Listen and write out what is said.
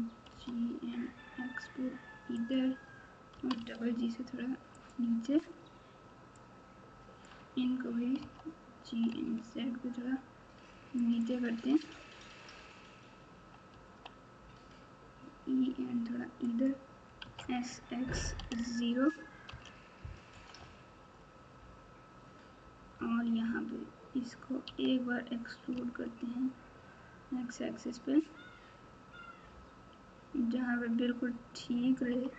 GM export इधर और double G से थोड़ा नीचे, इनको भी GMZ को थोड़ा नीचे करते हैं, EN थोड़ा इधर, SX0 और यहाँ पे इसको एक बार एक्सट्रूड करते हैं X एक्सिस पे, जहाँ पे बिल्कुल ठीक रहे।